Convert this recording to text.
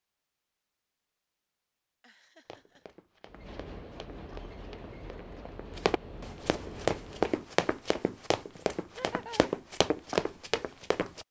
(no speech)